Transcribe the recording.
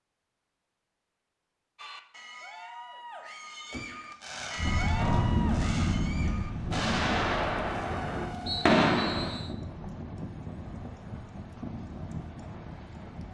(no speech)